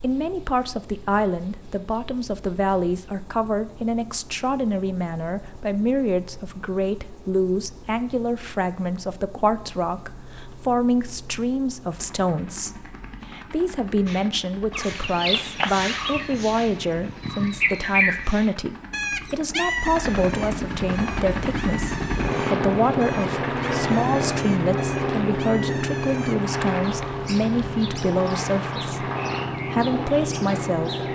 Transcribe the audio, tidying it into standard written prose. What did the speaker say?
In many parts of the island the bottoms of the valleys are covered in an extraordinary manner by myriads of great, loose, angular fragments of the quartz rock, forming streams of stones. These have been mentioned with surprise by every voyager since the time of Pernety. It is not possible to ascertain their thickness, but the water of small streamlets can be heard trickling through the stones many feet below the surface. Having placed myself